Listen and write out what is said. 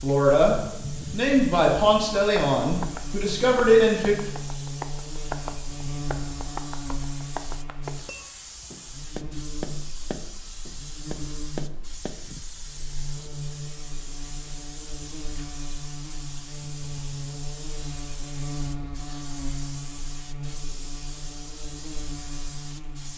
Florida, named by Ponce de Leon, who discovered it in